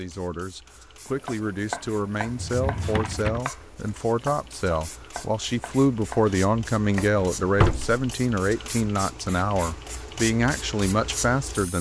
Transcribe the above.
These orders quickly reduced to her main sail, foresail, and foretopsail, while she flew before the oncoming gale at the rate of 17 or 18 knots an hour, being actually much faster than